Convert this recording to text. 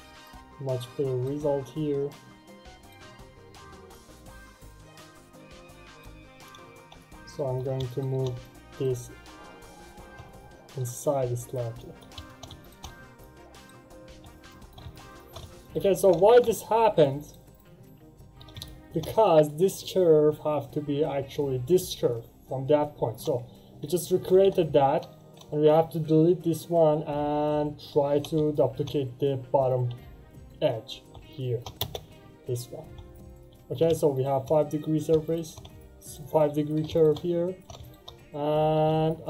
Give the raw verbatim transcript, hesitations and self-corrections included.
Let's put a result here. So I'm going to move this inside the slightly. Okay, so why this happened? Because this curve have to be actually this curve from that point. So we just recreated that, and we have to delete this one and try to duplicate the bottom edge here, this one. Okay, so we have five degree surface, five degree curve here, and